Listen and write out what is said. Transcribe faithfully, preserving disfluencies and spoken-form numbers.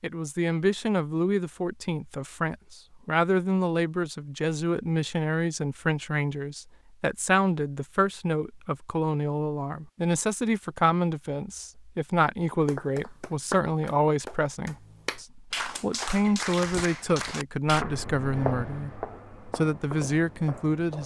It was the ambition of Louis the fourteenth of France, rather than the labors of Jesuit missionaries and French rangers, that sounded the first note of colonial alarm. The necessity for common defense, if not equally great, was certainly always pressing. What pains soever they took, they could not discover the murderer, so that the vizier concluded his